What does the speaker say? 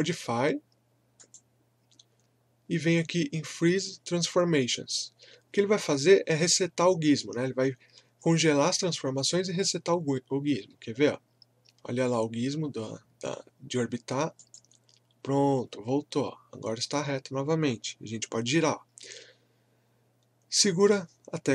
Modify e vem aqui em Freeze Transformations. O que ele vai fazer é resetar o gizmo, né? Ele vai congelar as transformações e resetar o gizmo. Quer ver? Ó? Olha lá o gizmo de orbitar. Pronto, voltou. Agora está reto novamente. A gente pode girar. Segura até